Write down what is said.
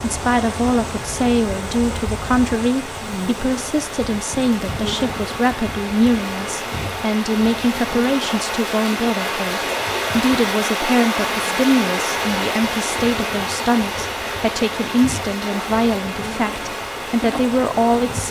In spite of all I could say or do to the contrary, he persisted in saying that the ship was rapidly nearing us, and in making preparations to go on board of her. Indeed, it was apparent that the stimulus, in the empty state of their stomachs, had taken instant and violent effect, and that they were all exceedingly